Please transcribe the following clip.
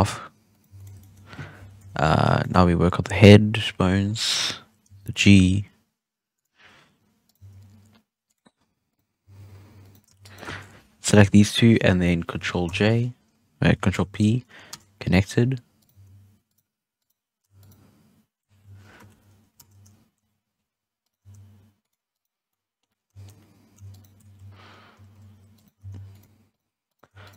off. Now we work on the head bones, the G. Select these two and then Control J, Control P, connected.